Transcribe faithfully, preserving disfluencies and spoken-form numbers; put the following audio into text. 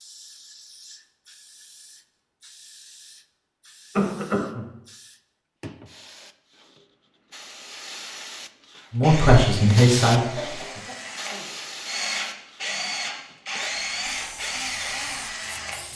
More pressures on his side.